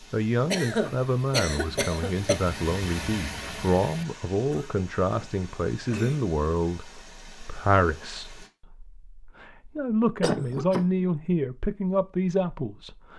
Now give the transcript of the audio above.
A young and clever man was coming into that lonely heath from, of all contrasting places in the world, Paris. Now look at me as I kneel here picking up these apples.